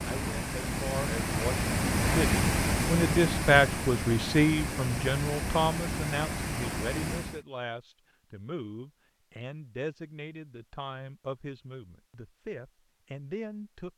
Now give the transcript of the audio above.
I went as far as Washington City. When the dispatch was received from General Thomas announcing his readiness at last to move, and designated the time of his movement, the 5th, and then took